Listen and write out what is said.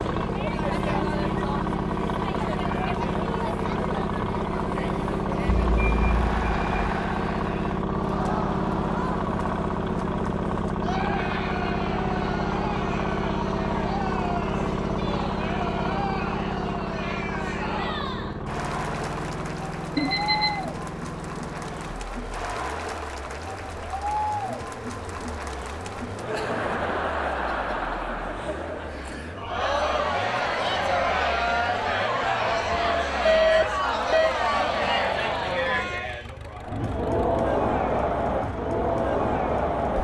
(no speech)